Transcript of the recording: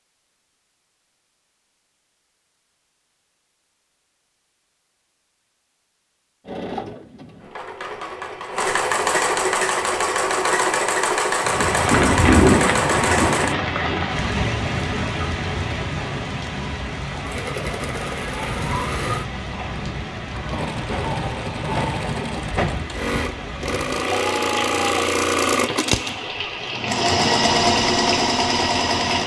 (no speech)